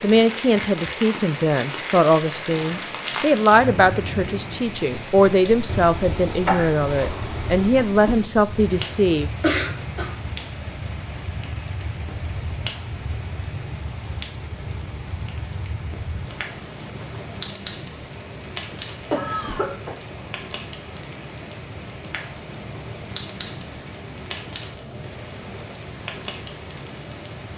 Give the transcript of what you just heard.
The Manichaeans had deceived him then, thought Augustine. They had lied about the Church's teaching, or they themselves had been ignorant of it, and he had let himself be deceived.